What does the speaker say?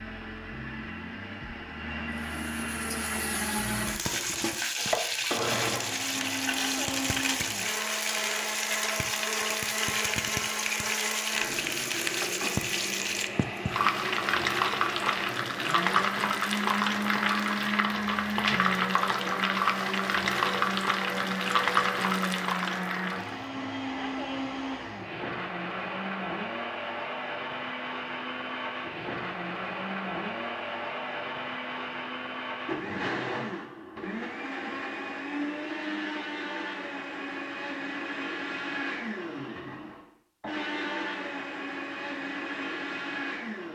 (no speech)